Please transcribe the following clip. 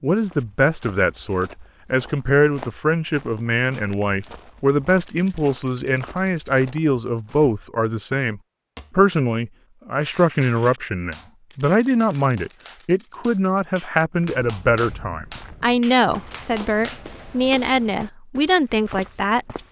What is the best of that sort, as compared with the friendship of man and wife, where the best impulses and highest ideals of both are the same? Personally, I struck an interruption now, but I did not mind it. It could not have happened at a better time. I know, said Bert. Me and Edna, we don't think like that.